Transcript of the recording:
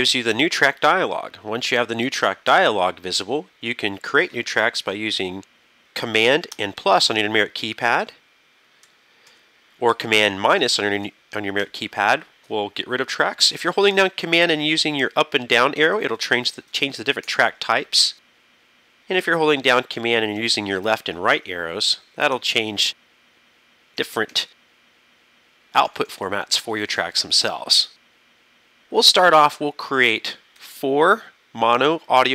gives you the new track dialog. Once you have the new track dialog visible, you can create new tracks by using Command and plus on your numeric keypad, or Command minus on your numeric keypad will get rid of tracks. If you're holding down Command and using your up and down arrow, it'll change the different track types. And if you're holding down Command and using your left and right arrows, that'll change different output formats for your tracks themselves. We'll start off, we'll create 4 mono audio